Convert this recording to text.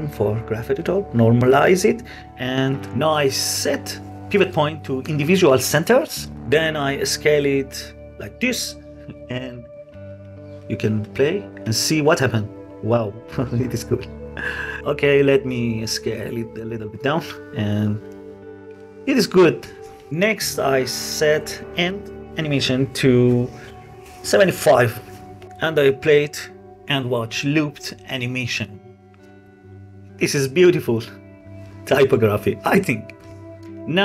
for GraphEditor, normalize it, and now I set pivot point to individual centers. Then I scale it like this, and you can play and see what happened. Wow, it is cool. Okay, let me scale it a little bit down, and it is good. Next, I set end animation to 75, and I play it and watch looped animation. This is beautiful typography, I think.